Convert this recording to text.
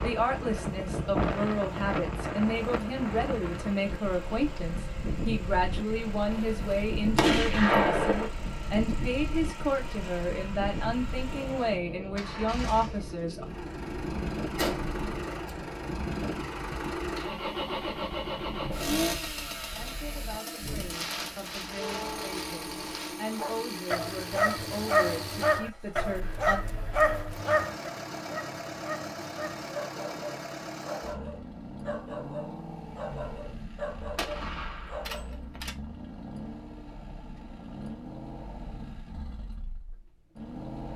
The artlessness of rural habits enabled him readily to make her acquaintance. He gradually won his way into her intimacy, and paid his court to her in that unthinking way in which young officers danced about the graves of the village places, and osiers were bent over it to keep the turf up.